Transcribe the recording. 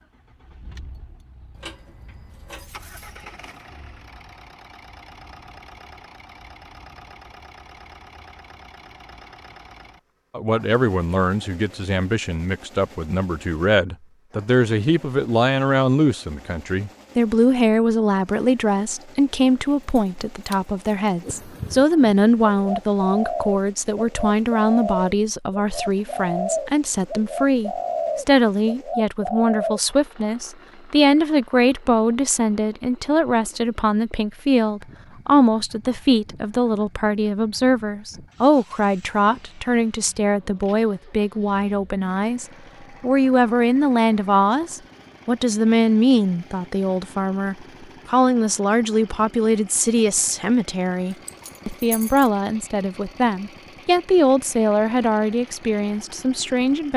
What everyone learns who gets his ambition mixed up with number 2 red, that there's a heap of it lying around loose in the country. Their blue hair was elaborately dressed and came to a point at the top of their heads. So the men unwound the long cords that were twined around the bodies of our 3 friends and set them free. Steadily, yet with wonderful swiftness, the end of the great bow descended until it rested upon the pink field, almost at the feet of the little party of observers. "Oh," cried Trot, turning to stare at the boy with big, wide-open eyes. "Were you ever in the Land of Oz?" "What does the man mean," thought the old farmer, "calling this largely populated city a cemetery?" With the umbrella instead of with them. Yet the old sailor had already experienced some strange adventures